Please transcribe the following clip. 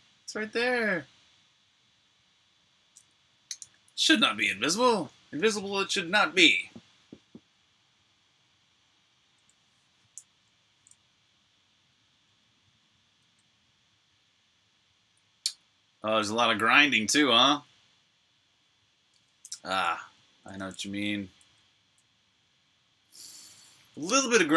It's right there. Should not be invisible. Invisible it should not be. Oh, there's a lot of grinding too, huh? Ah, I know what you mean. A little bit of grinding.